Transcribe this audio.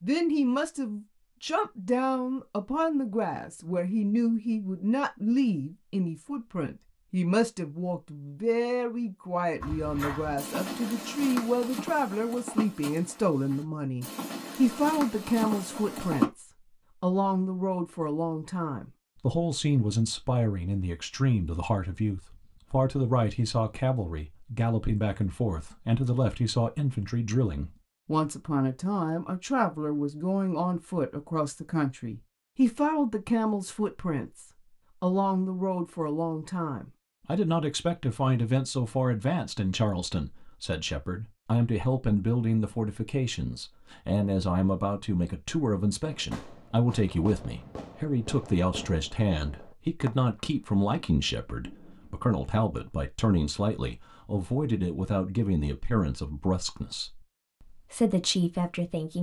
Then he must have jumped down upon the grass where he knew he would not leave any footprint. He must have walked very quietly on the grass up to the tree where the traveler was sleeping and stolen the money. He followed the camel's footprints along the road for a long time. The whole scene was inspiring in the extreme to the heart of youth. Far to the right he saw cavalry galloping back and forth, and to the left he saw infantry drilling. Once upon a time, a traveler was going on foot across the country. He followed the camel's footprints along the road for a long time. "I did not expect to find events so far advanced in Charleston," said Shepard. "I am to help in building the fortifications, and as I am about to make a tour of inspection, I will take you with me." Harry took the outstretched hand. He could not keep from liking Shepard, but Colonel Talbot, by turning slightly, avoided it without giving the appearance of brusqueness. Said the chief after thanking